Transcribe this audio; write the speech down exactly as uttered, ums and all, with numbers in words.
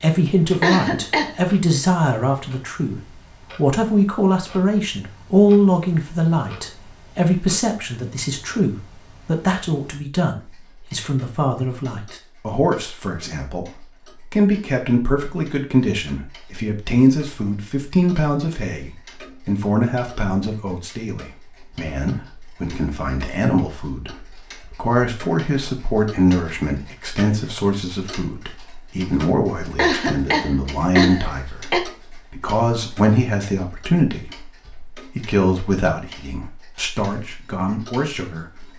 every hint of right, every desire after the true, whatever we call aspiration, all longing for the light, every perception that this is true, that that ought to be done, is from the Father of light. A horse, for example, can be kept in perfectly good condition if he obtains as food fifteen pounds of hay and four and a half pounds of oats daily. Man, when confined to animal food, requires for his support and nourishment extensive sources of food, even more widely extended than the lion and tiger, because when he has the opportunity, he kills without eating. Starch, gum, or sugar